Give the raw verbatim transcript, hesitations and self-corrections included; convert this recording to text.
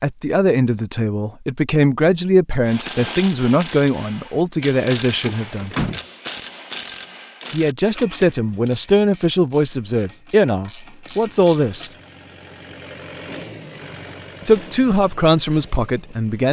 At the other end of the table, it became gradually apparent that things were not going on altogether as they should have done. He had just upset him when a stern official voice observed, "Here now, what's all this?" He took two half crowns from his pocket and began